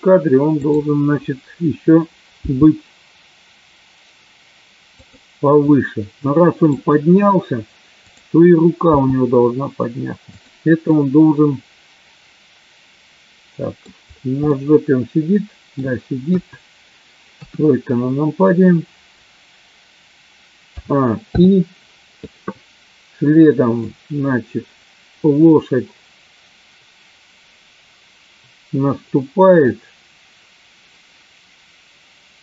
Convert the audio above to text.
В кадре он должен, значит, еще быть повыше. Но раз он поднялся, то и рука у него должна подняться. Это он должен... Так, на жопе он сидит. Да, сидит. Тройка на нампаде. И следом, значит, лошадь наступает